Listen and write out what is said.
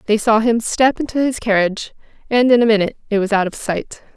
They saw him step into his carriage, and in a minute it was out of sight.